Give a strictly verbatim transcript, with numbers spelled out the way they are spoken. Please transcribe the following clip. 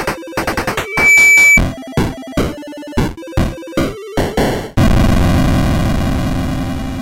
(no speech)